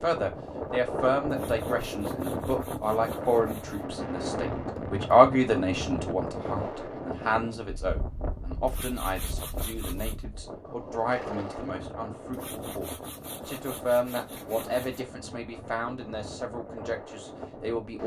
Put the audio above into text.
Further, they affirm that digressions in the book are like foreign troops in the state, which argue the nation to want a heart and hands of its own, and often either subdue the natives or drive them into the most unfruitful quarters, which is to affirm that whatever difference may be found in their several conjectures, they will be